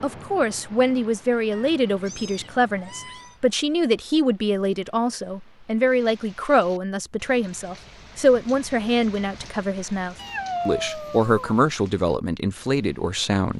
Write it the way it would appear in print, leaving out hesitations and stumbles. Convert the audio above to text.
Of course, Wendy was very elated over Peter's cleverness, but she knew that he would be elated also, and very likely crow and thus betray himself. So at once her hand went out to cover his mouth. Or her commercial development inflated or sound.